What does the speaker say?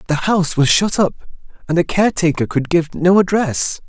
The house was shut up, and the caretaker could give no address.